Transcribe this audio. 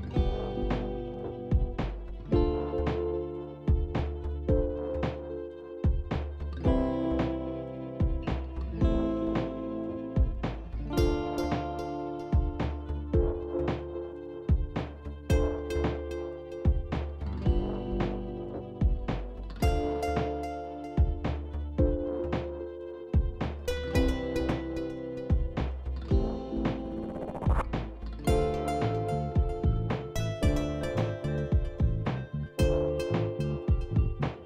(no speech)